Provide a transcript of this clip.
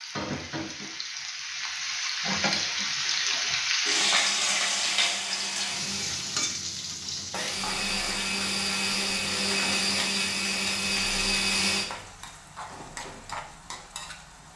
(no speech)